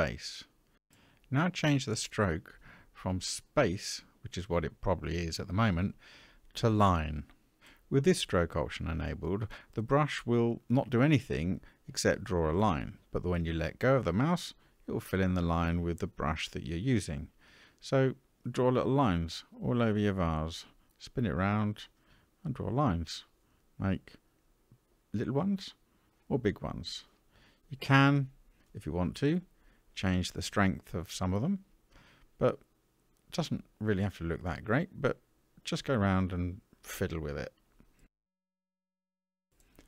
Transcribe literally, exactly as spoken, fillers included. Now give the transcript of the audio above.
space. Now change the stroke from space, which is what it probably is at the moment, to line. With this stroke option enabled, the brush will not do anything except draw a line, but when you let go of the mouse, it will fill in the line with the brush that you're using. So draw little lines all over your vase, spin it around and draw lines. Make little ones or big ones. You can, if you want to, change the strength of some of them, but it doesn't really have to look that great, but just go around and fiddle with it.